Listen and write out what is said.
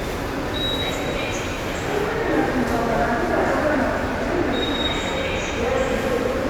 (no speech)